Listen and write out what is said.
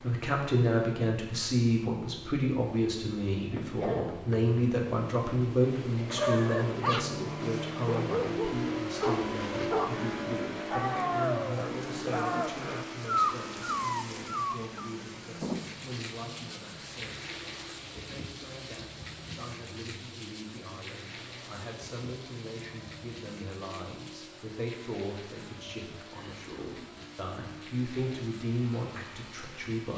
The captain now began to perceive what was pretty obvious to me before, namely, that by dropping the boat from the extreme end of the vessel, we were to hold by the keel and steering lever if we could, but it depended on that one sail which the outermost guns, and we made a dead leeward of the vessel, swimming right into that sail. If they found out that I had liberty to leave the island, I had some inclination to give them their lives, if they thought they could ship it on shore. I, do you think to redeem one act of treachery by